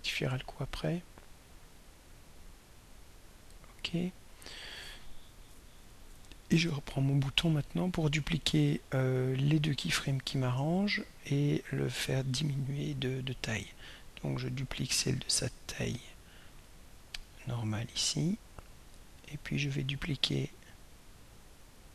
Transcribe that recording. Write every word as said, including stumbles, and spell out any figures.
rectifierai le coup après. Ok. Et je reprends mon bouton maintenant pour dupliquer euh, les deux keyframes qui m'arrangent et le faire diminuer de, de taille. Donc je duplique celle de sa taille normale ici. Et puis je vais dupliquer